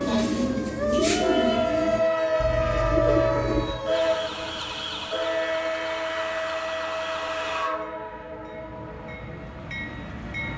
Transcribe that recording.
(no speech)